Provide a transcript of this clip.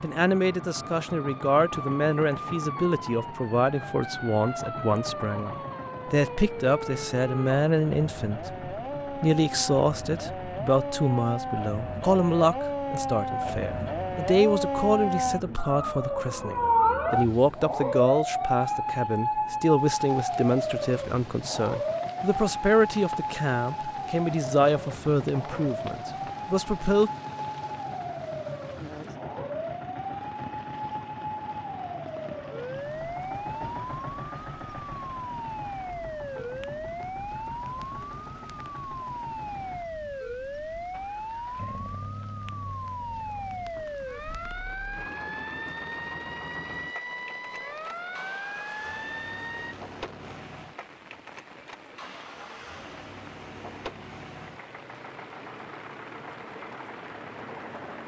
An animated discussion in regard to the manner and feasibility of providing for its wants at once sprang up. They had picked up, they said, a man and an infant, nearly exhausted, about 2 miles below. Call him luck and start him fair. A day was accordingly set apart for the christening. Then he walked up the gulch past the cabin, still whistling with demonstrative unconcern. With the prosperity of the camp came a desire for further improvement. It was proposed